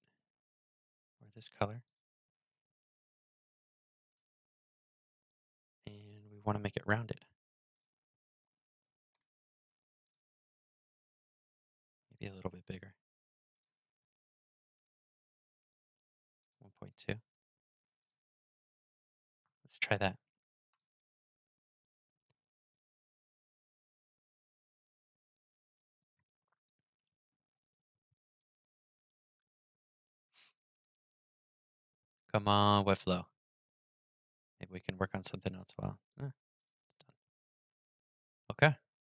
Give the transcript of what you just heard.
or this color. And we want to make it rounded. Maybe a little bit bigger. 1.2. Let's try that. Come on, Webflow. Maybe we can work on something else while. It's done. Okay.